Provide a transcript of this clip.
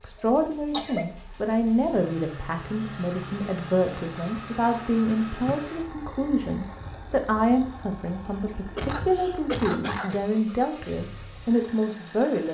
extraordinary thing, but I never read a patent medicine advertisement without being impelled to the conclusion that I am suffering from the particular disease therein dealt with in its most virulent